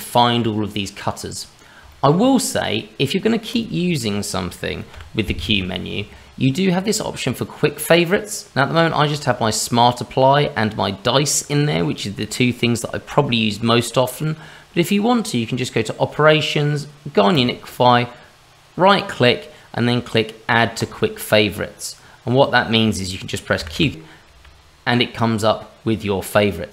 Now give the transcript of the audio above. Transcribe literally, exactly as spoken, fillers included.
find all of these cutters. I will say, if you're going to keep using something with the Q menu, you do have this option for quick favorites. Now at the moment I just have my Smart Apply and my dice in there, which is the two things that I probably use most often. But if you want to, you can just go to Operations, go on your Nickify, right click, and then click Add to Quick Favorites. And what that means is you can just press Q and it comes up with your favorites.